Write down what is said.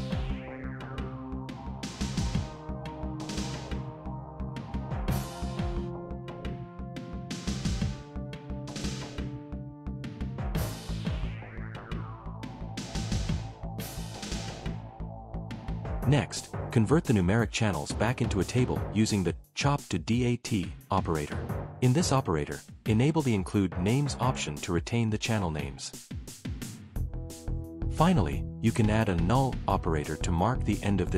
Next, convert the numeric channels back into a table using the CHOP to DAT operator. In this operator, enable the Include Names option to retain the channel names. Finally, you can add a null operator to mark the end of this